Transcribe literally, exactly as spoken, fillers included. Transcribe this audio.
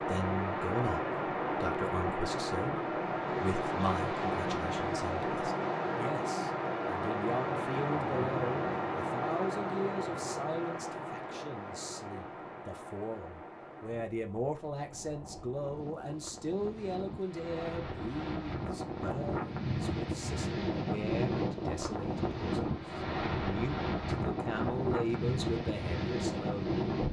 Then go along, Doctor Arnquist said, with my congratulations and blessing. Yes, and in yon field below, a thousand years of silenced factions sleep. The Forum, where the immortal accents glow, and still the eloquent air breathes, burns with sizzling air and desolated bosoms. Mute the camel labours with the heaviest load.